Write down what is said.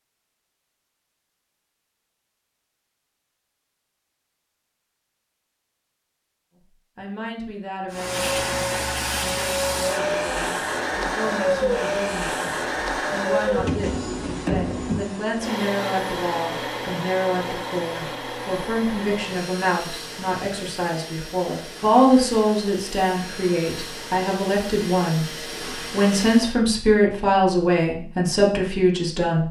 I might be that American. And why not this instead? Then glancing narrow at the wall and narrow at the floor, for firm conviction of a mouse not exercised before. Of all the souls that stand create, I have elected one, when sense from spirit files away and subterfuge is done.